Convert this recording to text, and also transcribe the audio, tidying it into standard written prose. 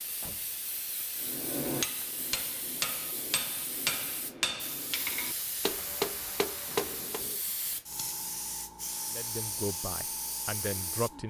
Let them go by and then dropped in